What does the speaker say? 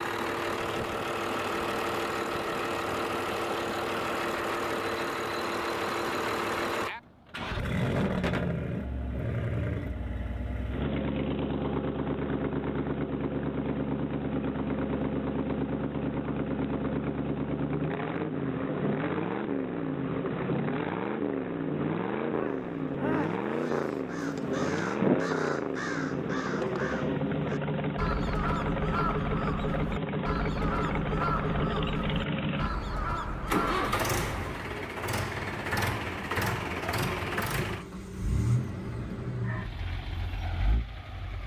(no speech)